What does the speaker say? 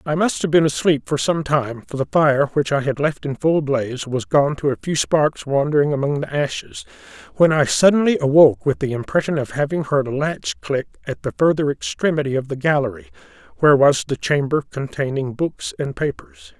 I must have been asleep for some time, for the fire, which I had left in full blaze, was gone to a few sparks wandering among the ashes, when I suddenly awoke with the impression of having heard a latch click at the further extremity of the gallery, where was the chamber containing books and papers.